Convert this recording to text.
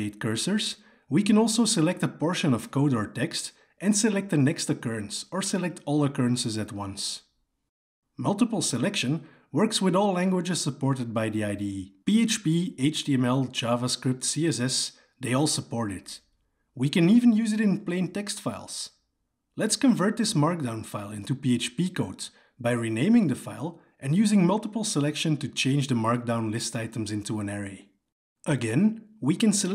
cursors, we can also select a portion of code or text and select the next occurrence or select all occurrences at once. Multiple selection works with all languages supported by the IDE. PHP, HTML, JavaScript, CSS, they all support it. We can even use it in plain text files. Let's convert this markdown file into PHP code by renaming the file and using multiple selection to change the markdown list items into an array. Again, we can select